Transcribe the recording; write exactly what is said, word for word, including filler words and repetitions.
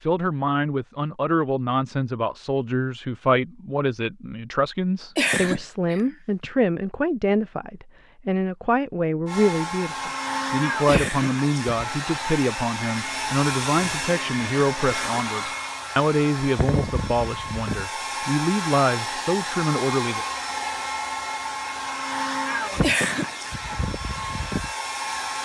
filled her mind with unutterable nonsense about soldiers who fight, what is it, Etruscans? They were slim and trim and quite dandified, and in a quiet way were really beautiful. Then he cried upon the moon god, who took pity upon him, and under divine protection the hero pressed onward. Nowadays we have almost abolished wonder. We lead lives so trim and orderly that...